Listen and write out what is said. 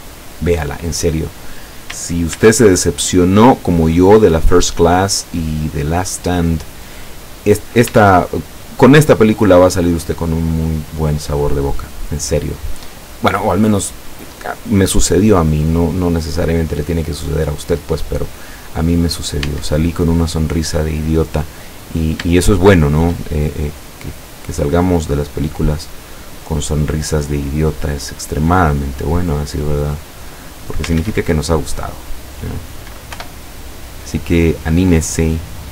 véala, en serio. Si usted se decepcionó como yo de la First Class y de Last Stand, con esta película va a salir usted con un muy buen sabor de boca, en serio. Bueno, o al menos me sucedió a mí, no necesariamente le tiene que suceder a usted, pues, pero a mí me sucedió. Salí con una sonrisa de idiota y eso es bueno, ¿no? Que salgamos de las películas con sonrisas de idiota es extremadamente bueno, a decir verdad, porque significa que nos ha gustado, ¿no? Así que anímese,